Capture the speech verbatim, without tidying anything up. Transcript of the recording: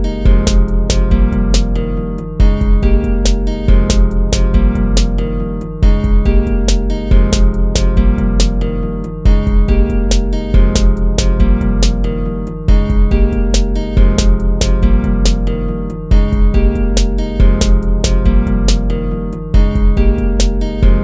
(no speech)